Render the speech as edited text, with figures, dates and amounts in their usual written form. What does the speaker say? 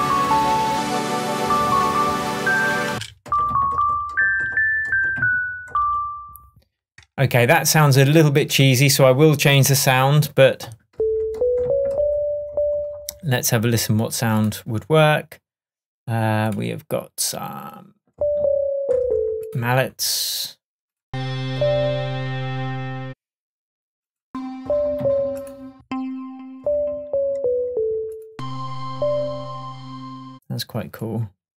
Okay, that sounds a little bit cheesy, so I will change the sound, but let's have a listen what sound would work. We have got some mallets. That's quite cool.